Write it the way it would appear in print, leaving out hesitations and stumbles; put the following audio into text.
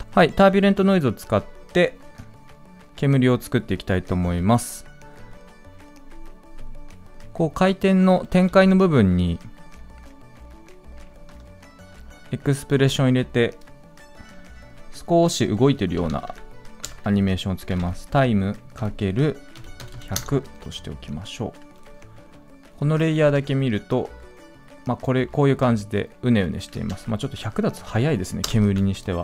はい、タービュレントノイズを使って煙を作っていきたいと思います。こう回転の展開の部分にエクスプレッション入れて少し動いているようなアニメーションをつけます。タイム×100としておきましょう。このレイヤーだけ見ると、こういう感じでうねうねしています。ちょっと100だと早いですね、煙にしては。